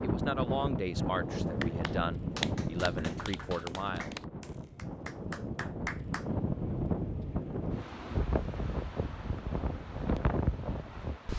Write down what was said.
It was not a long day's march that we had done, 11 3/4 miles.